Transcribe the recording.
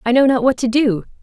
I know not what to do.